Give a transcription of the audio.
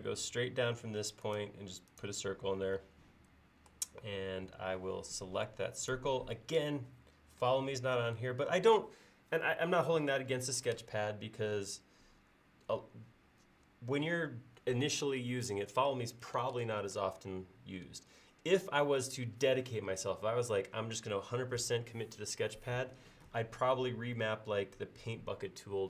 Go straight down from this point and just put a circle in there. And I will select that circle. Again, follow me is not on here, but I don't, and I'm not holding that against the sketch pad because when you're initially using it, follow me is probably not as often used. If I was to dedicate myself, if I was like, I'm just gonna 100% commit to the sketch pad, I'd probably remap like the paint bucket tool